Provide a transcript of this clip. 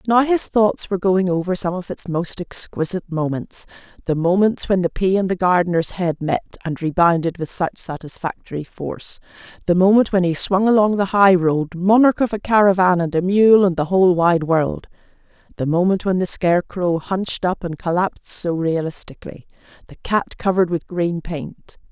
Now his thoughts were going over some of its most exquisite moments, the moments when the pea and the gardener's head met and rebounded with such satisfactory force, the moment when he swung along the high road, monarch of a caravan and a mule and the whole wide world, the moment when the scarecrow hunched up and collapsed so realistically, the cat covered with green paint,